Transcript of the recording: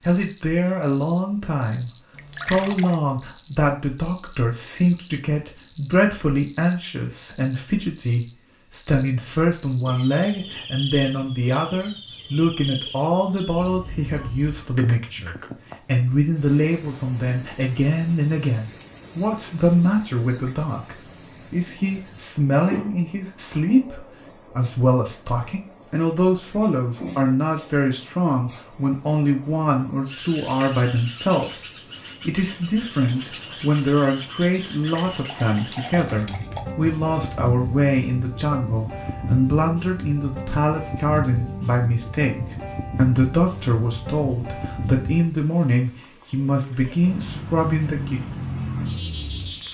held it there a long time, so long that the doctor seemed to get dreadfully anxious and fidgety, standing first on one leg and then on the other, looking at all the bottles he had used for the mixture, and reading the labels on them again and again. "What's the matter with the dog? Is he smelling in his sleep as well as talking?" And although swallows are not very strong when only one or two are by themselves, it is different when there are a great lot of them together. We lost our way in the jungle and blundered into the palace garden by mistake, and the doctor was told that in the morning he must begin scrubbing the kitchen.